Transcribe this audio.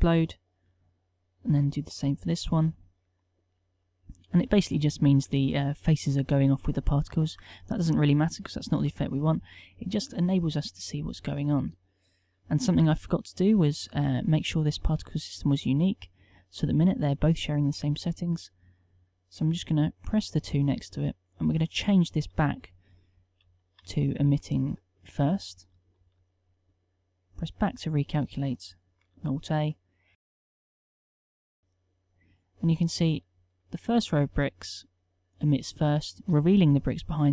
upload, and then do the same for this one. And it basically just means the faces are going off with the particles. That doesn't really matter because that's not the effect we want. It just enables us to see what's going on. And something I forgot to do was make sure this particle system was unique, so the minute they're both sharing the same settings. So I'm just going to press the 2 next to it, and we're going to change this back to emitting first. Press back to recalculate, Alt-A. And you can see the first row of bricks emits first, revealing the bricks behind